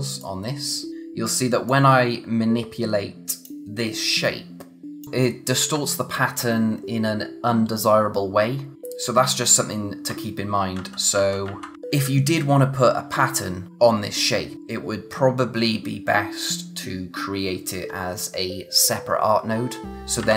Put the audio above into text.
on this, you'll see that when I manipulate this shape, it distorts the pattern in an undesirable way. So that's just something to keep in mind. So if you did want to put a pattern on this shape, it would probably be best to create it as a separate art node. So then